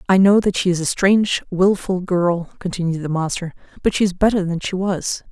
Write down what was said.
I know that she is a strange, willful girl, continued the master, but she is better than she was.